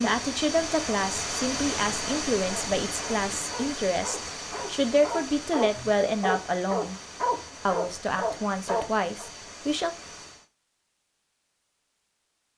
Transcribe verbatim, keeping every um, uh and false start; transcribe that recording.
The attitude of the class, simply as influenced by its class interest, should therefore be to let well enough alone. Owls to act once or twice. We shall